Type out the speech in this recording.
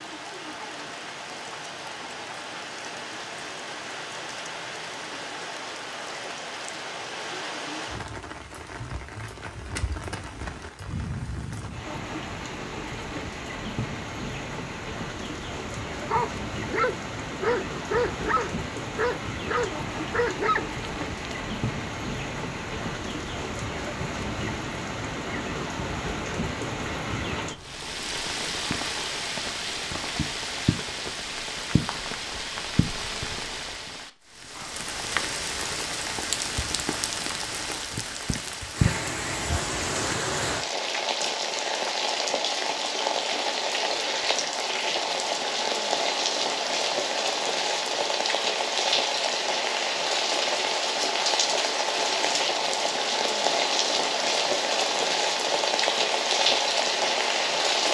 (no speech)